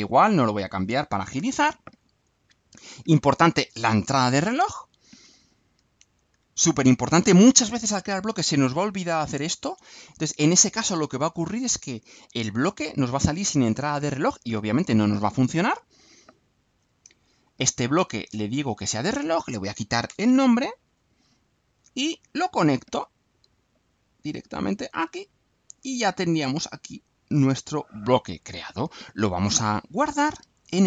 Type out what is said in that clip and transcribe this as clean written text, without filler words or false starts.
igual, no lo voy a cambiar para agilizar. Importante, la entrada de reloj. Súper importante, muchas veces al crear bloques se nos va a olvidar hacer esto. Entonces, en ese caso lo que va a ocurrir es que el bloque nos va a salir sin entrada de reloj y obviamente no nos va a funcionar. Este bloque le digo que sea de reloj, le voy a quitar el nombre y lo conecto directamente aquí y ya tendríamos aquí nuestro bloque creado. Lo vamos a guardar